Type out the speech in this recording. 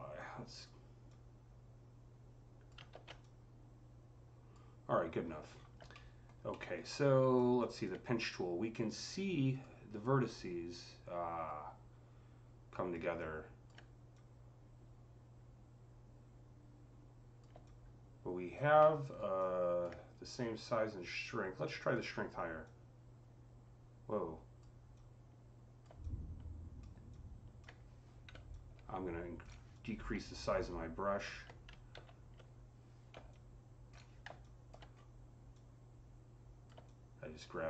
All right, good enough. Okay, so let's see the pinch tool. We can see the vertices come together, but we have the same size and strength. Let's try the strength higher. Whoa. I'm going to decrease the size of my brush. I just grab